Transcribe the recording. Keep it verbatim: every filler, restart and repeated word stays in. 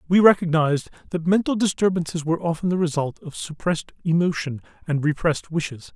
We recognized that mental disturbances were often the result of suppressed emotion and repressed wishes.